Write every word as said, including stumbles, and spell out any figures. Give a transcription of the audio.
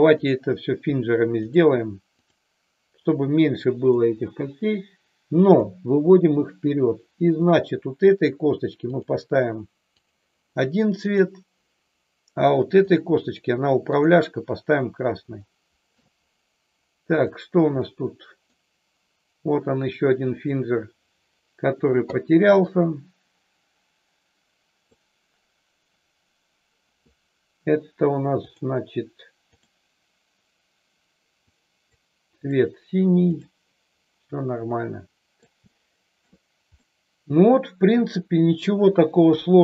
Давайте это все финджерами сделаем, чтобы меньше было этих когтей, но выводим их вперед. И значит, вот этой косточке мы поставим один цвет, а вот этой косточке, она управляшка, поставим красный. Так, что у нас тут? Вот он, еще один финджер, который потерялся. Это у нас, значит, цвет синий. Все нормально. Ну вот, в принципе, ничего такого сложного.